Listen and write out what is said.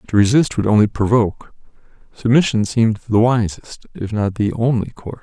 To resist would only provoke. Submission seemed the wisest, if not the only course.